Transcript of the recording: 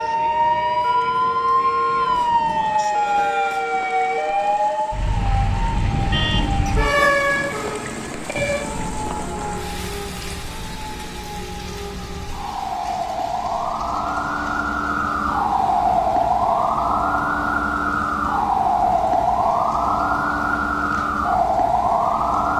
(no speech)